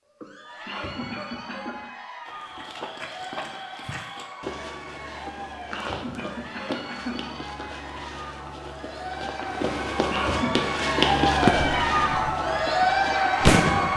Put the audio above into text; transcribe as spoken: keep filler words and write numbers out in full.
(no speech)